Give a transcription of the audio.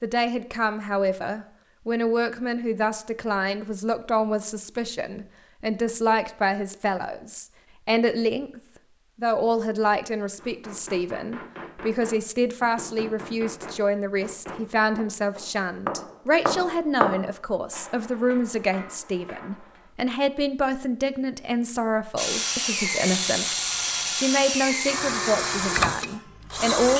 The day had come, however, when a workman who thus declined was looked on with suspicion and disliked by his fellows, and at length, though all had liked and respected Stephen, because he steadfastly refused to join the rest, he found himself shunned. Rachel had known, of course, of the rumours against Stephen, and had been both indignant and sorrowful because of his innocence. She made no secret of what she had done, and all